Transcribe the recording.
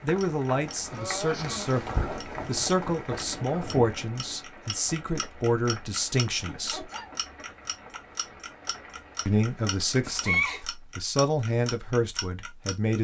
They were the lights of a certain circle, the circle of small fortunes and secret order distinctions. Evening of the 16th, the subtle hand of Hurstwood had made